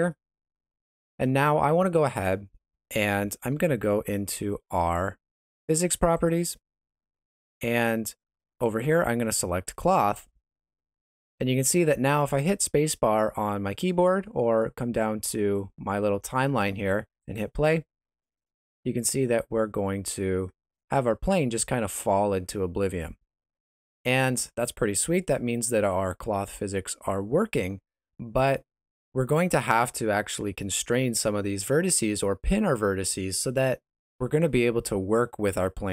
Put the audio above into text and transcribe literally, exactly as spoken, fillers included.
And now I want to go ahead and I'm going to go into our physics properties. And over here, I'm going to select cloth. And you can see that now if I hit spacebar on my keyboard or come down to my little timeline here and hit play, you can see that we're going to have our plane just kind of fall into oblivion. And that's pretty sweet. That means that our cloth physics are working, but we're going to have to actually constrain some of these vertices or pin our vertices so that we're going to be able to work with our plane